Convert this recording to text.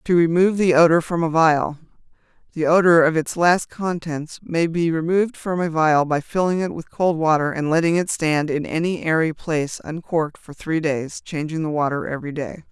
To remove the odor from a vial. The odor of its last contents may be removed from a vial by filling it with cold water and letting it stand in any airy place uncorked for 3 days, changing the water every day.